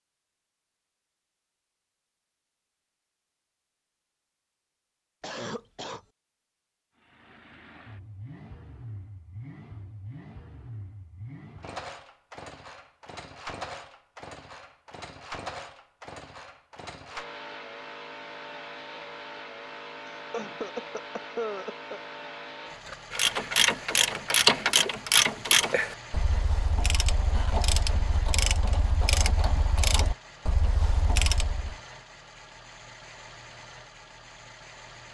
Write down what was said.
(no speech)